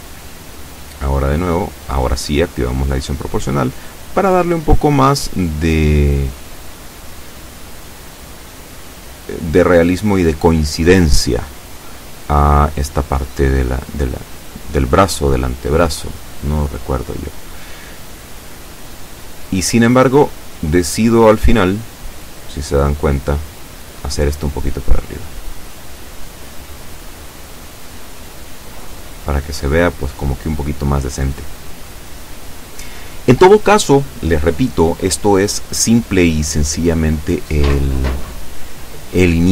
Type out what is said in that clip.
Ahora de nuevo, ahora sí activamos la adición proporcional para darle un poco más de realismo y de coincidencia a esta parte del brazo, del antebrazo, no recuerdo yo. Y sin embargo, decido al final, si se dan cuenta, hacer esto un poquito para arriba, para que se vea pues como que un poquito más decente. En todo caso, les repito, esto es simple y sencillamente el inicio